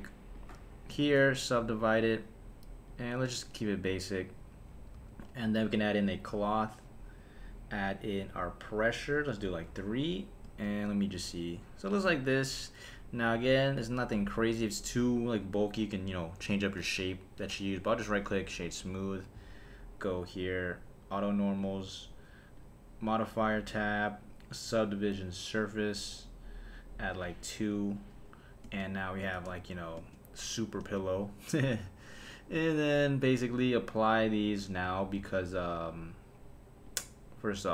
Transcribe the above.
here, subdivide it, and let's just keep it basic. And then we can add in a cloth, add in our pressure. Let's do like 3, and let me just see. So it looks like this. Now again, it's nothing crazy. If it's too like bulky, you can, you know, change up your shape that you use. But I'll just right click, shade smooth, go here, auto normals, modifier tab, subdivision surface, add like 2, and now we have like, you know, super pillow. And then basically apply these now because first off,